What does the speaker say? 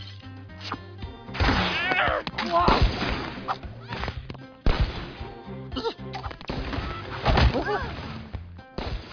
(no speech)